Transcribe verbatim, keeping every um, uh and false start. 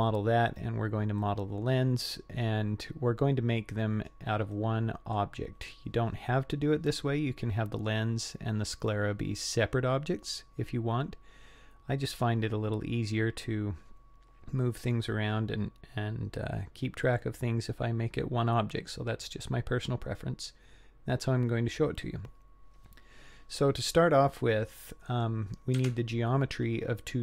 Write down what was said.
model that, and we're going to model the lens, and we're going to make them out of one object. You don't have to do it this way. You can have the lens and the sclera be separate objects if you want. I just find it a little easier to move things around and, and uh, keep track of things if I make it one object, so that's just my personal preference. That's how I'm going to show it to you. So to start off with, um, we need the geometry of two